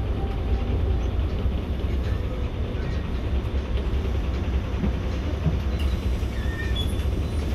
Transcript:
(no speech)